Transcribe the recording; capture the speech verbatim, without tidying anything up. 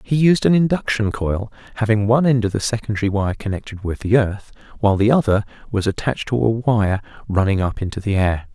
He used an induction coil, having one end of the secondary wire connected with the earth, while the other was attached to a wire running up into the air.